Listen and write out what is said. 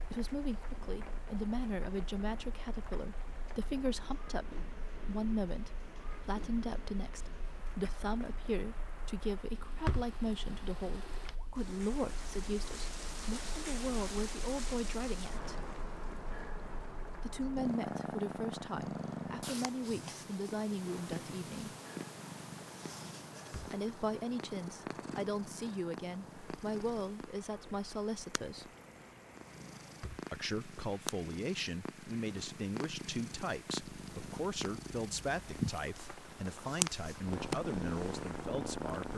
It was moving quickly, in the manner of a geometric caterpillar. The fingers humped up one moment, flattened out the next. The thumb appeared to give a crab-like motion to the whole. "Good Lord," said Eustace. "What in the world was the old boy driving at?" The two men met for the first time after many weeks in the dining room that evening. "And if by any chance I don't see you again, my will is at my solicitor's." Structure called foliation we may distinguish two types, a coarser feldspathic type and a fine type in which other minerals than feldspar